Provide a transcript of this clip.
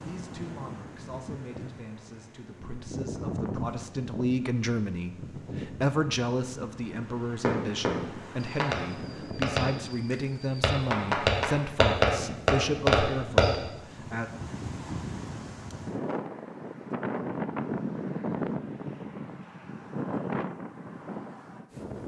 These two monarchs also made advances to the princes of the Protestant League in Germany, ever jealous of the emperor's ambition, and Henry, besides remitting them some money, sent Fox, Bishop of Erfurt,